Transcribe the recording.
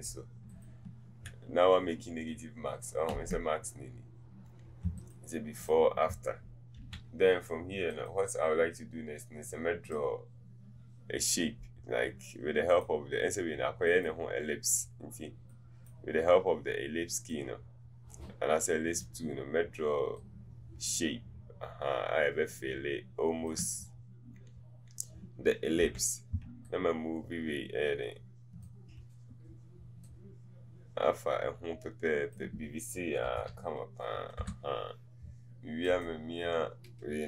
So now I'm making negative marks. It's a marks nini. It's a before, after. Then from here now, what I would like to do next is to draw a shape, like with the help of the ellipse. With the help of the ellipse key, and as a ellipse too, draw shape. I ever feel it almost the ellipse. Then I move away Alpha and home prepare the BBC come up. We are